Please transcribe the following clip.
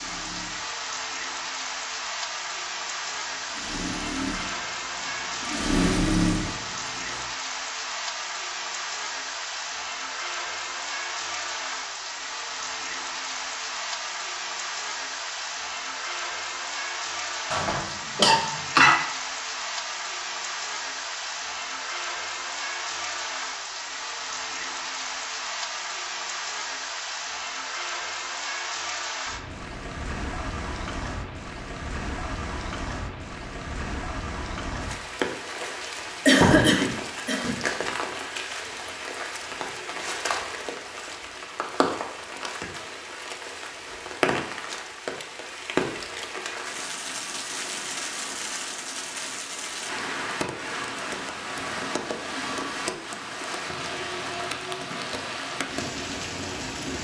(no speech)